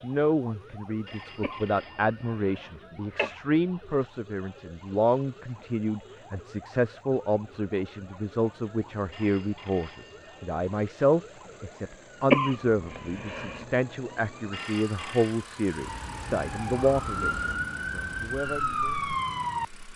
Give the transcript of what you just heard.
No one can read this book without admiration for the extreme perseverance and long continued and successful observation, the results of which are here reported, and I myself accept unreservedly the substantial accuracy of the whole series. Cite the water rate.